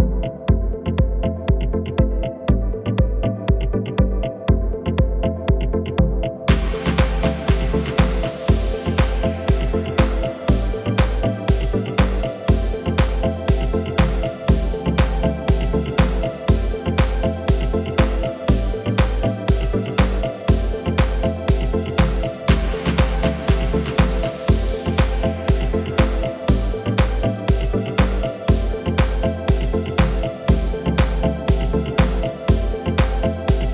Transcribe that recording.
(no speech)